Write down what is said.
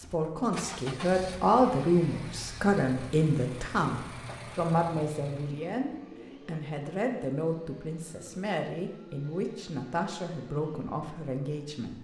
Volkonsky heard all the rumors current in the town from Mademoiselle Liliane and had read the note to Princess Mary in which Natasha had broken off her engagement.